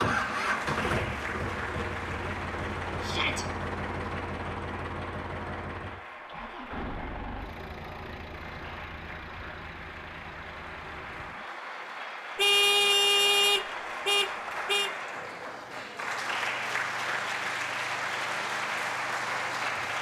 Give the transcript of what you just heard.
Shit!